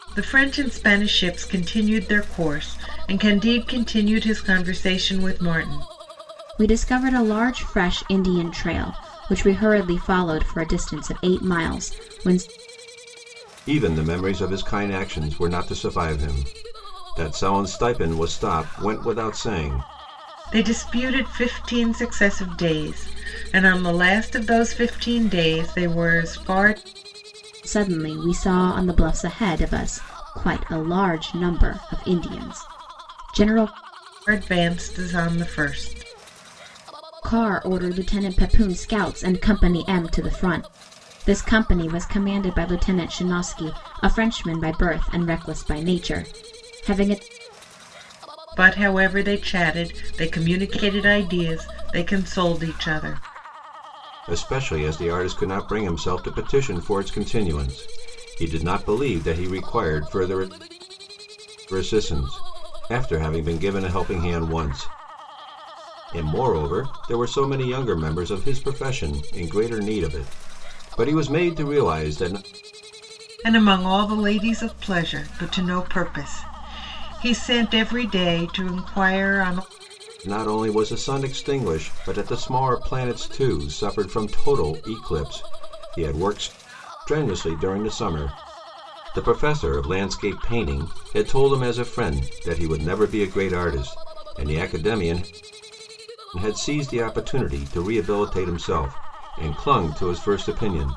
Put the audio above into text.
The French and Spanish ships continued their course, and Candide continued his conversation with Martin. We discovered a large, fresh Indian trail, which we hurriedly followed for a distance of 8 miles, when even the memories of his kind actions were not to survive him. That Salon's stipend was stopped went without saying. They disputed 15 successive days, and on the last of those 15 days they were as far. Suddenly we saw on the bluffs ahead of us quite a large number of Indians. General advanced as on the first. Carr ordered Lieutenant Pepoon's scouts and Company M to the front. This company was commanded by Lieutenant Schinosky, a Frenchman by birth and reckless by nature. But however they chatted, they communicated ideas, they consoled each other. Especially as the artist could not bring himself to petition for its continuance. He did not believe that he required further assistance, after having been given a helping hand once. And moreover, there were so many younger members of his profession in greater need of it. But he was made to realize that, and among all the ladies of pleasure, but to no purpose, he sent every day to inquire on. Not only was the sun extinguished, but that the smaller planets too suffered from total eclipse. He had worked strenuously during the summer. The professor of landscape painting had told him as a friend that he would never be a great artist, and the academician had seized the opportunity to rehabilitate himself, and clung to his first opinion.